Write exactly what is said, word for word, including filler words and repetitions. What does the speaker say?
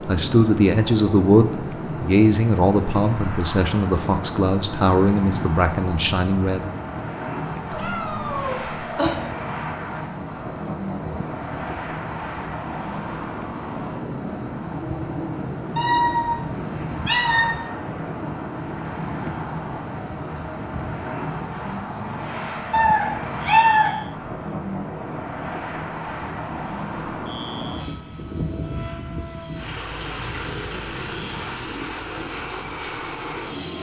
I stood at the edges of the wood, gazing at all the pomp and procession of the foxgloves towering amidst the bracken and shining red.